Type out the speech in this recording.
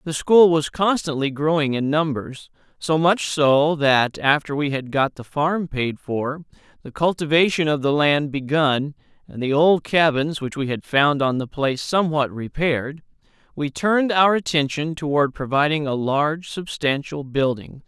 The school was constantly growing in numbers, so much so that after we had got the farm paid for, the cultivation of the land begun, and the old cabins which we had found on the place somewhat repaired, we turned our attention toward providing a large, substantial building